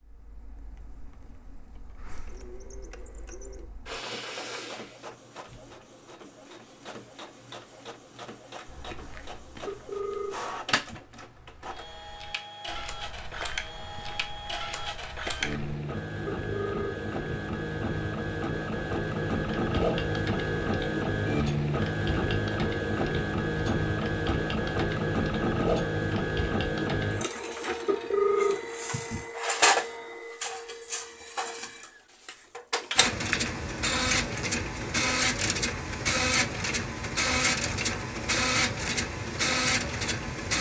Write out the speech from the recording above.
(no speech)